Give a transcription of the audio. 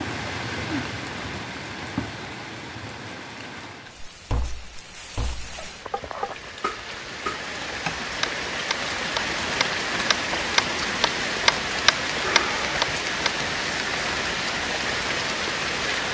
(no speech)